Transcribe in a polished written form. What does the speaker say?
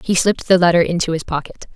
He slipped the letter into his pocket.